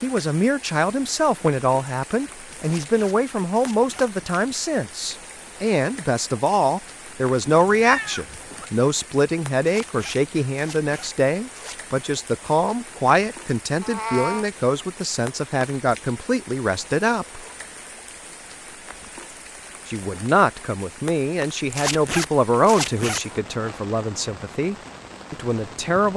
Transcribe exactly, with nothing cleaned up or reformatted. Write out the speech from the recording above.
He was a mere child himself when it all happened, and he's been away from home most of the time since. And, best of all, there was no reaction. No splitting headache or shaky hand the next day, but just the calm, quiet, contented feeling that goes with the sense of having got completely rested up. She would not come with me, and she had no people of her own to whom she could turn for love and sympathy. And when the terrible